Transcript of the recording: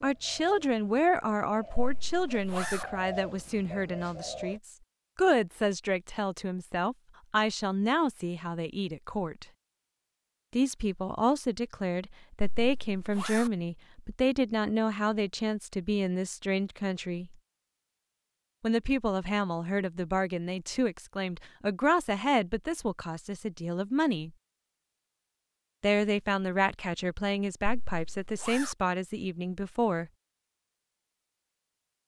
Our children, where are our poor children? Was the cry that was soon heard in all the streets. Good, says Drakestail to himself, I shall now see how they eat at court. These people also declared that they came from Germany, but they did not know how they chanced to be in this strange country. When the people of Hamel heard of the bargain, they too exclaimed, A gross a head, but this will cost us a deal of money. There they found the rat-catcher playing his bagpipes at the same spot as the evening before.